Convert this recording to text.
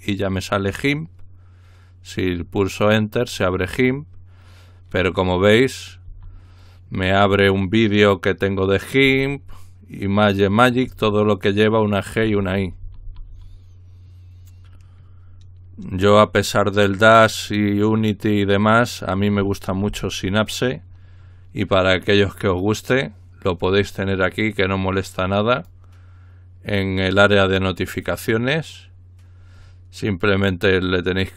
y ya me sale GIMP. Si pulso Enter se abre GIMP, pero como veis me abre un vídeo que tengo de GIMP, ImageMagick, todo lo que lleva una G y una I. Yo, a pesar del Dash y Unity y demás, a mí me gusta mucho Synapse, y para aquellos que os guste lo podéis tener aquí, que no molesta nada, en el área de notificaciones. Simplemente le tenéis